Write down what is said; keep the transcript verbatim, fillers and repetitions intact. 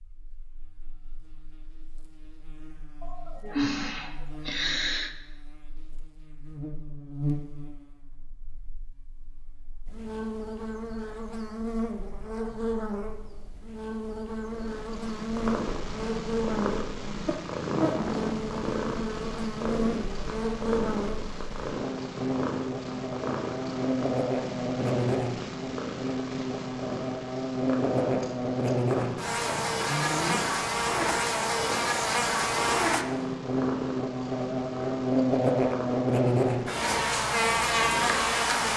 (no speech)